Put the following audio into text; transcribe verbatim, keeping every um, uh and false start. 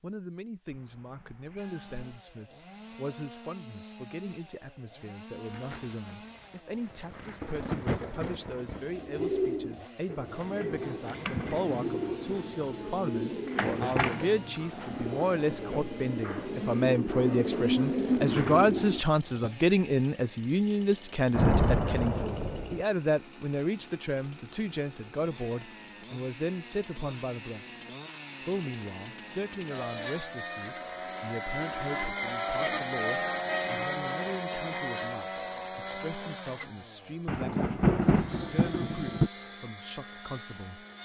One of the many things Mark could never understand in Smith was his fondness for getting into atmospheres that were not his own. If any tactless person were to publish those very able speeches made by Comrade Bickersdyke from the bulwark of the Tulse Hill Parliament, our revered chief would be more or less caught bending, if I may employ the expression, as regards his chances of getting in as a Unionist candidate at Kenningford. He added that when they reached the tram, the two gents had got aboard and was then set upon by the blacks. Bill, meanwhile, circling around restlessly in the apparent hope of being past the law and having another encounter with Mark, expressed himself in a stream of language with stern reproof from the shocked constable.